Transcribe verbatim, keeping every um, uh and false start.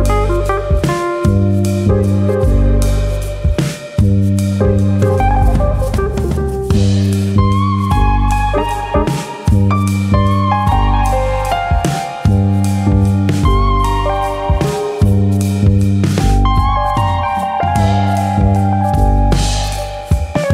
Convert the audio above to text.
(no speech)